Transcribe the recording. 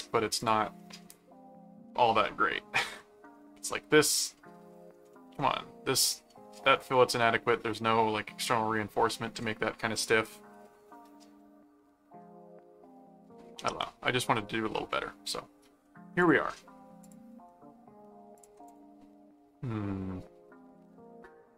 but it's not all that great. It's like this, come on, that fillet's inadequate. There's no like external reinforcement to make that kind of stiff. I don't know, I just wanted to do a little better, so here we are.